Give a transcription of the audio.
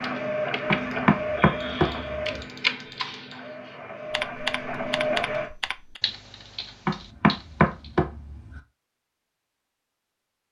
(no speech)